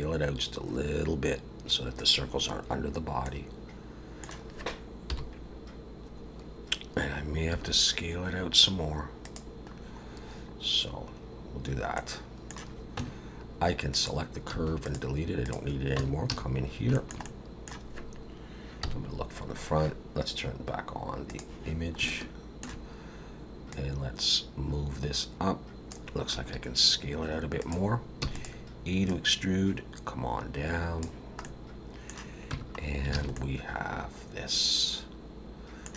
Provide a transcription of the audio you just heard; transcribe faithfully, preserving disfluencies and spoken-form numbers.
Feel it out just a little bit so that the circles are under the body. And I may have to scale it out some more. So we'll do that. I can select the curve and delete it. I don't need it anymore. Come in here. I'm going to look from the front. Let's turn back on the image. And let's move this up. Looks like I can scale it out a bit more. E to extrude. Come on down. And we have this.